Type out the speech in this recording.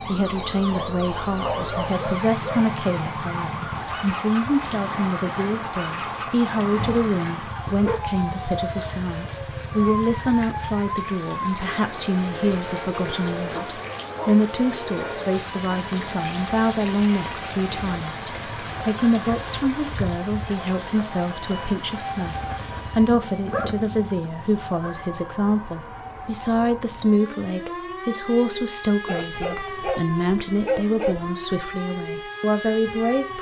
He had retained the brave heart and had possessed when it came of her, and freeing himself from the vizier's bed, he hurried to the room whence came the pitiful sounds. "We will listen outside the door, and perhaps you may hear the forgotten word." Then the two storks faced the rising sun and bowed their long necks 3 times. Taking the box from his girdle, he helped himself to a pinch of snuff and offered it to the vizier, who followed his example. Beside the smooth lake his horse was still grazing, and mounting it they were borne swiftly away. "You are very brave,